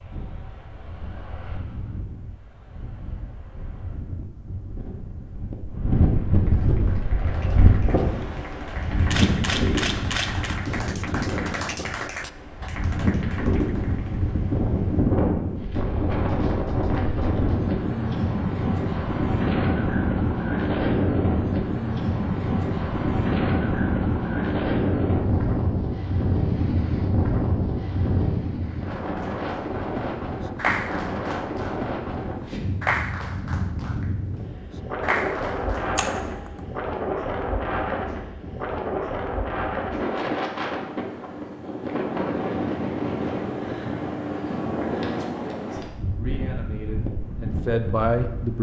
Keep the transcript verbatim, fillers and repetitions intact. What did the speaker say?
Reanimated and fed by the